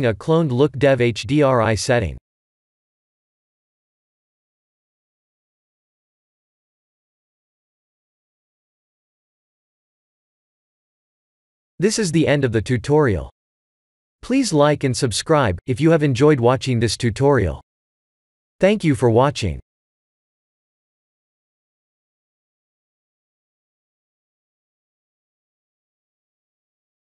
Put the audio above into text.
A cloned LookDev HDRI setting. This is the end of the tutorial. Please like and subscribe if you have enjoyed watching this tutorial. Thank you for watching.